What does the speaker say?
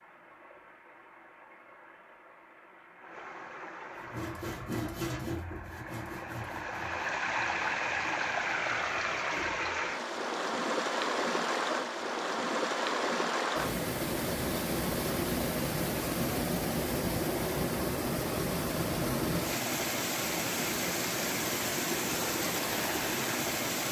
(no speech)